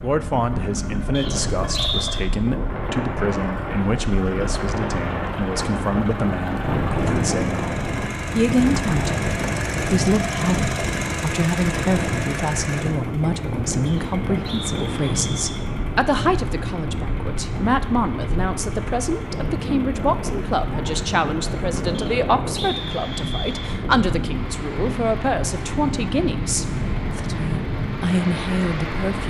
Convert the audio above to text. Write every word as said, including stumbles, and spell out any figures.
Lord Fawn, to his infinite disgust, was taken to the prison in which Melius was detained and was confronted with the man who could say no. He again turned to her. His look hardened after having carefully fastened the door, muttering some incomprehensible phrases. At the height of the college banquet, Matt Monmouth announced that the president of the Cambridge Boxing Club had just challenged the president of the Oxford Club to fight, under the king's rule, for a purse of twenty guineas. I inhaled the perfume